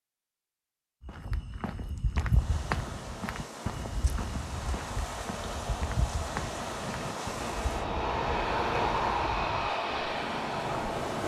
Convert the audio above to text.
(no speech)